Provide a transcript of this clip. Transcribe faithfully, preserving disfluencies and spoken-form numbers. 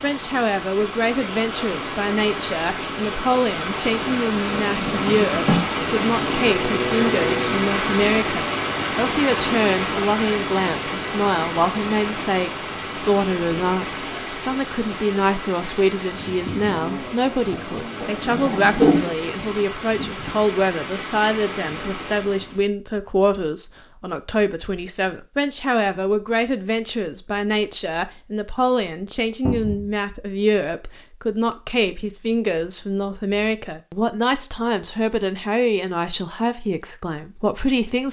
The French, however, were great adventurers by nature, and Napoleon, changing the map of Europe, could not keep his fingers from North America. Elsie returned a loving glance and smile while her namesake daughter remarked, "Mother couldn't be nicer or sweeter than she is now. Nobody could." They travelled rapidly until the approach of cold weather decided them to establish winter quarters on October twenty-seventh. The French, however, were great adventurers by nature, and Napoleon, changing the map of Europe, could not keep his fingers from North America. "What nice times Herbert and Harry and I shall have," he exclaimed. "What pretty things